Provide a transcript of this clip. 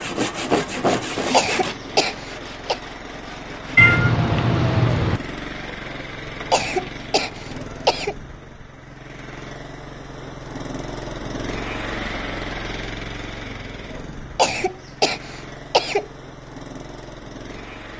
(no speech)